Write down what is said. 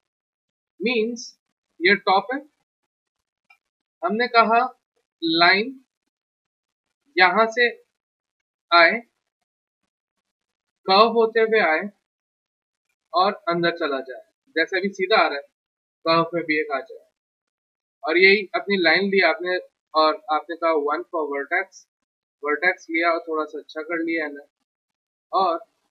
means ये top है, हमने कहा लाइन यहां से आए, कर्व होते हुए आए और अंदर चला जाए, जैसे अभी सीधा आ रहा है कर्व में भी एक आ जाए, और यही अपनी लाइन लिया आपने और आपने कहा 1 फॉर वर्टेक्स लिया और थोड़ा सा अच्छा कर लिया है ना, और